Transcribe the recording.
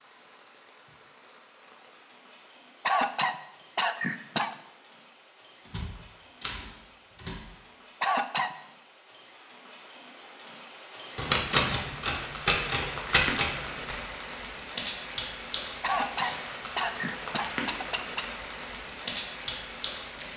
(no speech)